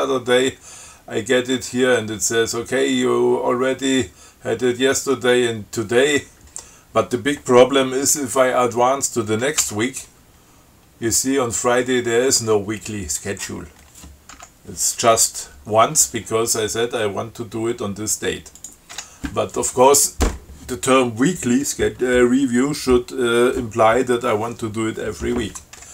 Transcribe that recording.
other day I get it here and it says, okay, you already had it yesterday and today. But the big problem is if I advance to the next week, you see on Friday there is no weekly schedule. It's just once, because I said I want to do it on this date. But of course the term weekly review should imply that I want to do it every week.